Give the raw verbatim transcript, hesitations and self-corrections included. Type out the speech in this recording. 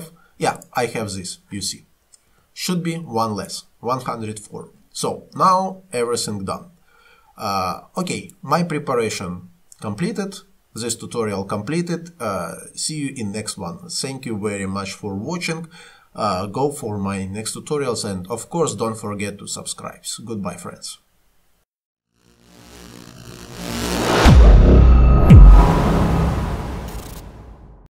yeah, I have this, you see. Should be one less, one hundred four. So now everything done. Uh, okay, my preparation completed, this tutorial completed. Uh, see you in next one. Thank you very much for watching. Uh, go for my next tutorials, and of course don't forget to subscribe. Goodbye, friends.